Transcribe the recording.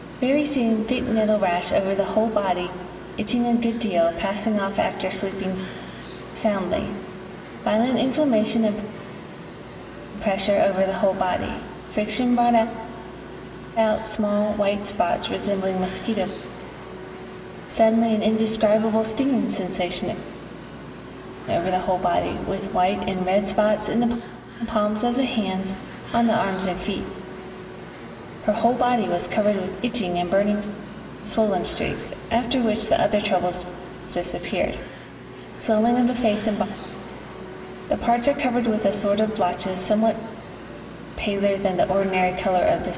Very soon, thick needle rash over the whole body, itching a good deal, passing off after sleeping soundly. Violent inflammation and pressure over the whole body. Friction brought out small white spots resembling mosquito. Suddenly an indescribable stinging sensation over the whole body, with white and red spots in the palms of the hands, on the arms and feet. Her whole body was covered with itching and burning swollen streaks, after which the other troubles disappeared. Swelling of the face and body. The parts are covered with a sort of blotches, somewhat paler than the ordinary color of the